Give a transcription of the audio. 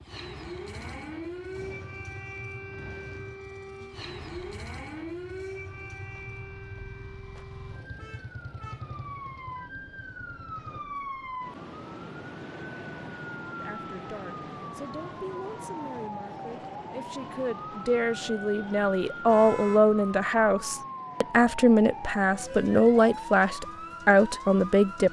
So don't be lonesome, Mary Margaret. If she could, dare she leave Nellie all alone in the house. After a minute passed, but no light flashed out on the Big Dipper.